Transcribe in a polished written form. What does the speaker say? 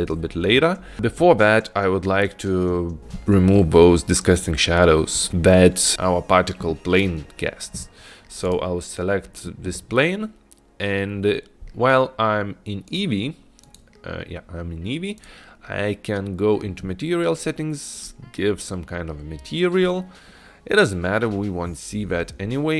little bit later. Before that, I would like to remove those disgusting shadows that our particle plane casts. So I'll select this plane, and while I'm in Eevee, I can go into material settings, give some kind of a material. It doesn't matter, we won't see that anyway.